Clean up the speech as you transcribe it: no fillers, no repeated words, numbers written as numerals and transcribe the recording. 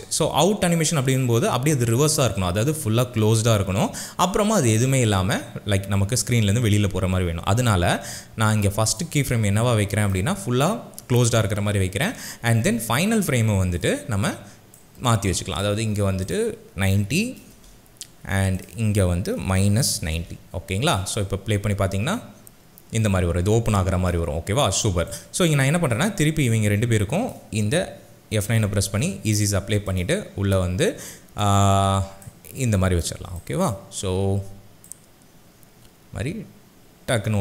So out animation அப்படிங்கும்போது அப்படியே அது ரிவர்ஸாக இருக்கணும், அதாவது ஃபுல்லாக க்ளோஸ்டாக இருக்கணும். அப்புறமா அது எதுவுமே இல்லாமல் லைக் நமக்கு ஸ்க்ரீன்லேருந்து வெளியில் போகிற மாதிரி வேணும். அதனால நான் இங்கே ஃபஸ்ட்டு கீ ஃப்ரேம் என்னவா வைக்கிறேன் அப்படின்னா ஃபுல்லாக க்ளோஸ்டாக இருக்கிற மாதிரி வைக்கிறேன். அண்ட் தென் ஃபைனல் ஃப்ரேமை வந்துட்டு நம்ம மாற்றி வச்சுக்கலாம். அதாவது இங்கே வந்துட்டு 90 அண்ட் இங்கே வந்து -90. ஓகேங்களா? ஸோ இப்போ ப்ளே பண்ணி பார்த்தீங்கன்னா இந்த மாதிரி வரும், இது ஓப்பன் ஆகிற மாதிரி வரும். ஓகேவா? சூப்பர். ஸோ இங்கே நான் என்ன பண்ணுறேன்னா திருப்பி இவங்க 2 பேருக்கும் இந்த F9 ப்ரெஸ் பண்ணி ஈஸிஸ் அப்ளை பண்ணிவிட்டு உள்ளே வந்து இந்த மாதிரி வச்சிடலாம். ஓகேவா? ஸோ மாதிரி டக்குன்னு